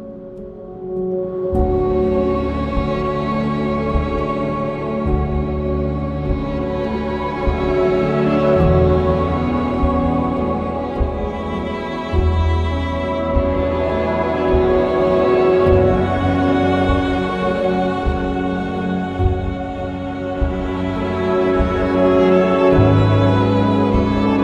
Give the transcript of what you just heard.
(no speech)